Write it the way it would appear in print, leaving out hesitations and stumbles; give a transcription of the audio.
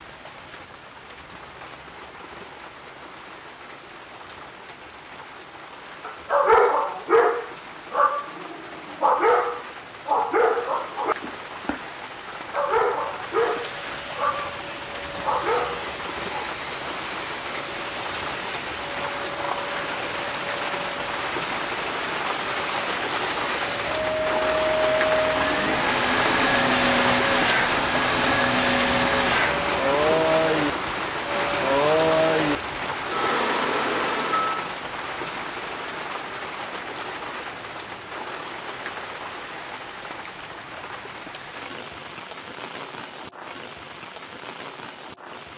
(no speech)